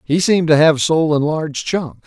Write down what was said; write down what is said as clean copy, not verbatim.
He seemed to have soul in large chunks.